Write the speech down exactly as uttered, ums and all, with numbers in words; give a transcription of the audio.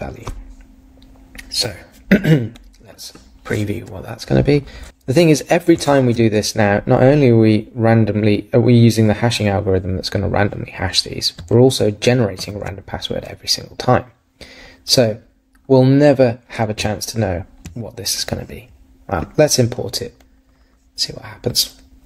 value. So let's preview what that's going to be. The thing is, every time we do this now, not only are we randomly, are we using the hashing algorithm that's going to randomly hash these, we're also generating a random password every single time. So we'll never have a chance to know what this is going to be. Well, let's import it, see what happens.